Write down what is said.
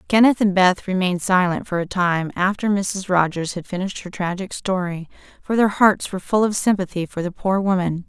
Kenneth and Beth remained silent for a time after Mrs. Rogers had finished her tragic story, for their hearts were full of sympathy for the poor woman.